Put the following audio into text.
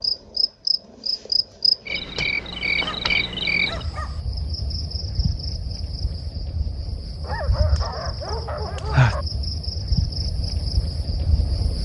(no speech)